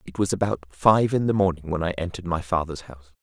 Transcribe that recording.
It was about 5 in the morning when I entered my father's house.